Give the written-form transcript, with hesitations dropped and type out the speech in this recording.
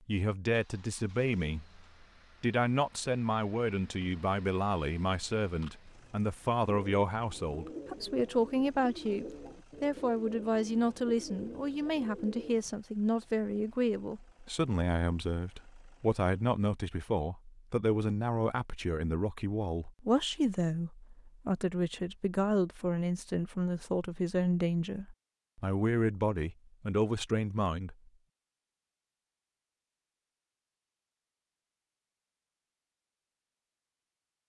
You have dared to disobey me. Did I not send my word unto you by Bilali, my servant, and the father of your household? Perhaps we are talking about you. Therefore I would advise you not to listen, or you may happen to hear something not very agreeable. Suddenly I observed, what I had not noticed before, that there was a narrow aperture in the rocky wall. Was she, though? Uttered Richard, beguiled for an instant from the thought of his own danger. My wearied body and overstrained mind